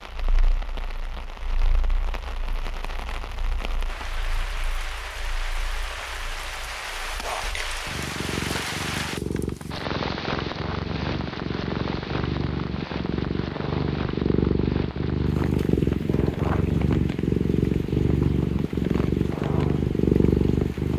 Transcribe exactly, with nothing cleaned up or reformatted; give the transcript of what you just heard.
(no speech)